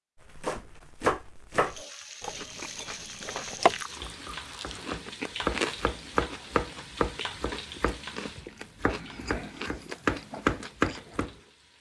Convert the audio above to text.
(no speech)